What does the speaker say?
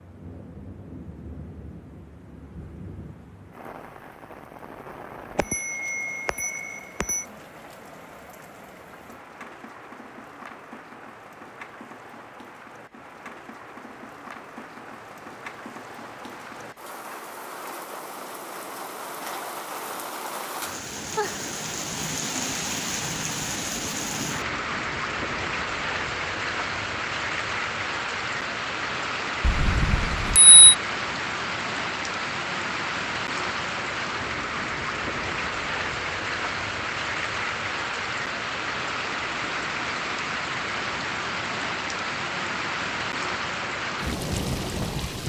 (no speech)